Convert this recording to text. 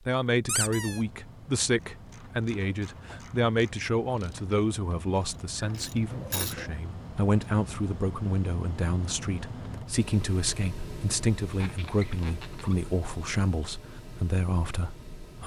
They are made to carry the weak, the sick, and the aged. They are made to show honor to those who have lost the sense even of shame. I went out through the broken window and down the street, seeking to escape, instinctively and gropingly, from the awful shambles, and thereafter